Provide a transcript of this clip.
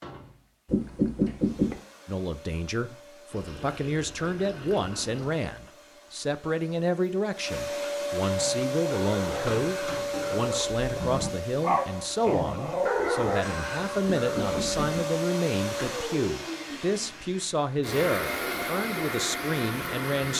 Null of danger, for the Buccaneers turned at once and ran, separating in every direction. One seagull below the cove, one slant across the hill, and so on, so that in half a minute not a sign of them remained but Pew. This Pew saw his error, turned with a scream, and ran